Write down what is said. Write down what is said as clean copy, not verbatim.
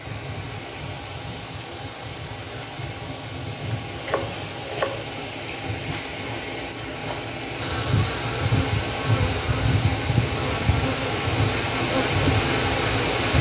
(no speech)